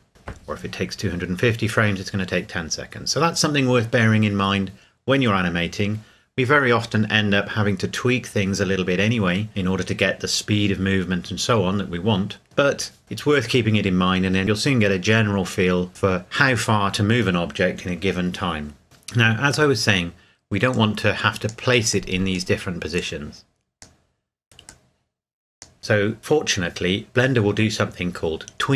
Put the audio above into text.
Or if it takes 250 frames, it's going to take 10 seconds. So that's something worth bearing in mind when you're animating. We very often end up having to tweak things a little bit anyway in order to get the speed of movement and so on that we want. But it's worth keeping it in mind, and then you'll soon get a general feel for how far to move an object in a given time. Now, as I was saying, we don't want to have to place it in these different positions. So fortunately, Blender will do something called tween.